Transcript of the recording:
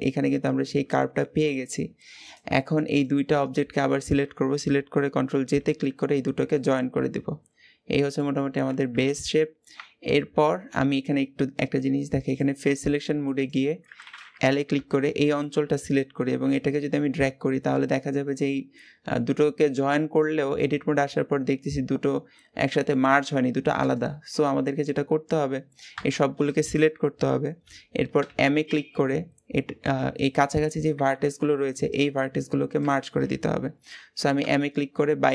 এখানে কিন্তু আমরা সেই কার্ভটা পেয়ে গেছি। এখন এই দুইটা অবজেক্টকে আবার সিলেক্ট করব, সিলেক্ট করে কন্ট্রোল জেতে ক্লিক করে এই দুটোকে জয়েন করে দেব। এই হচ্ছে মোটামুটি আমাদের বেস শেপ। এরপর আমি এখানে একটা জিনিস দেখি, এখানে ফেস সিলেকশন মোডে গিয়ে এলে ক্লিক করে এই অঞ্চলটা সিলেক্ট করি এবং এটাকে যদি আমি ড্র্যাগ করি তাহলে দেখা যাবে যে এই দুটোকে জয়েন করলেও এডিট মোড আসার পর দেখতেছি দুটো একসাথে মার্জ হয়নি, দুটো আলাদা। সো আমাদেরকে যেটা করতে হবে এই সবগুলোকে সিলেক্ট করতে হবে, এরপর এমে ক্লিক করে এই কাছাকাছি যে ভার্টেক্সগুলো রয়েছে এই ভার্টেক্সগুলোকে মার্জ করে দিতে হবে। সো আমি এমে ক্লিক করে